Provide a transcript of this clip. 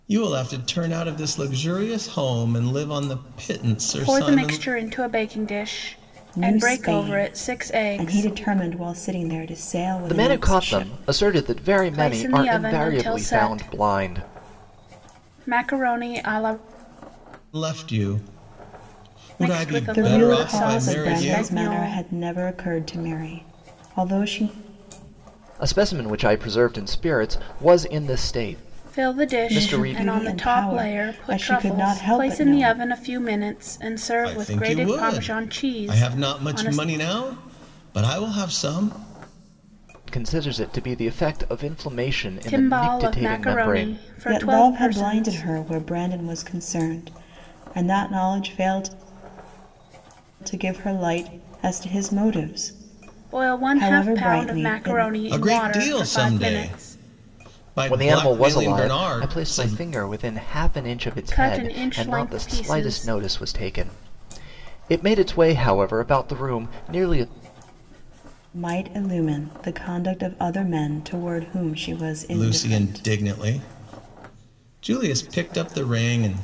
You will have to turn out of this luxurious home and live on the pittance or Pour the mixture into a baking dish and break over it 6 eggs. And he determined while sitting there to sail with the man who caught them asserted that very many are invariably found blind. Macaroni a la left you. Would I be better off if I married you? This manner had never occurred to Mary, although she... A specimen which I preserved in spirits was in this state. Fill the dish, and on the top layer put truffles. Place in the oven a few minutes, and serve with grated Parmesan cheese. I have not much money now, but I will have some. Considers it to be the effect of inflammation in the nictitating membrane. Yet love had blinded her where Brandon was concerned, and that knowledge failed to give her light as to his motives. Boil 1/2 pound of macaroni in water for 5 minutes. When the animal was alive, I placed my finger within ½ an inch of its head, and not the slightest notice was taken. It made its way, however, about the room, nearly might illumine the conduct of other men toward whom she was indifferent. Lucy indignantly. Julius picked up the ring and